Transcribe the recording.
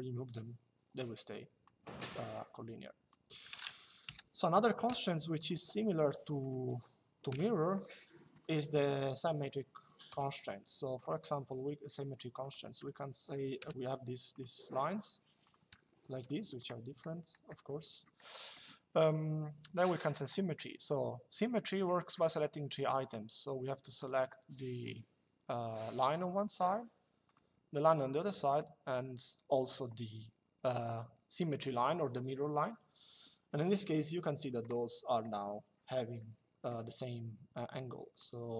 remove them, they will stay collinear. So another constraint which is similar to mirror is the symmetric constraint. So for example, symmetric constraints, we can say we have these lines like this, which are different, of course. Then we can say symmetry. So symmetry works by selecting 3 items. So we have to select the line on one side, the line on the other side, and also the symmetry line or the mirror line. And in this case, you can see that those are now having the same angle. So